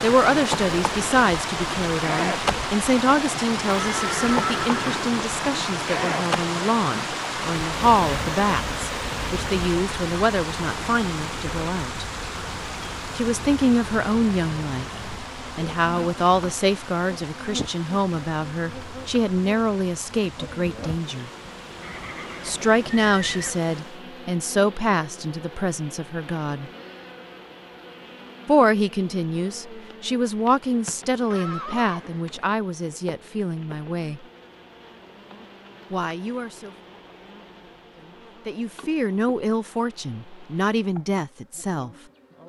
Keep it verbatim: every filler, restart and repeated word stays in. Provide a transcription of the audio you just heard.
There were other studies besides to be carried on, and Saint Augustine tells us of some of the interesting discussions that were held on the lawn or in the hall of the baths, which they used when the weather was not fine enough to go out. She was thinking of her own young life, and how, with all the safeguards of a Christian home about her, she had narrowly escaped a great danger. Strike now, she said, and so passed into the presence of her God. For, he continues, she was walking steadily in the path in which I was as yet feeling my way. Why, you are so that you fear no ill fortune, not even death itself.